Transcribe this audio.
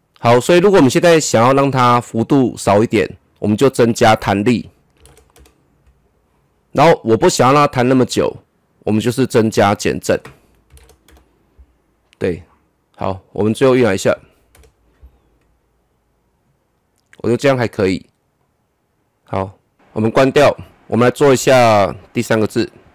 好，所以如果我们现在想要让它幅度少一点，我们就增加弹力。然后我不想要让它弹那么久，我们就是增加减震。对，好，我们最后运来一下，我觉得这样还可以。好，我们关掉，我们来做一下第3个字。